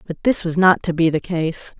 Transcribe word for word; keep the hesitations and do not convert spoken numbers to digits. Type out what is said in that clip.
But this was not to be the case.